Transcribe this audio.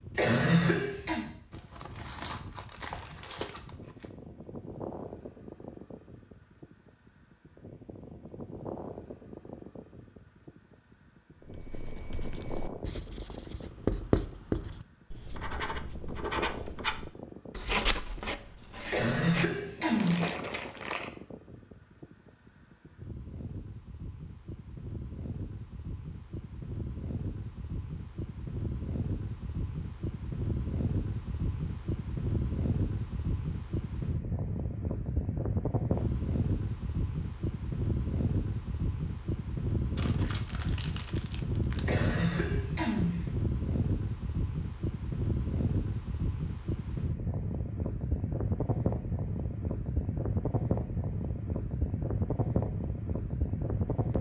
(no speech)